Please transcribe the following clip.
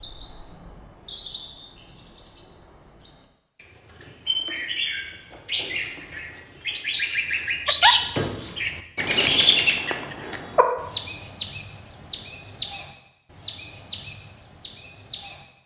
(no speech)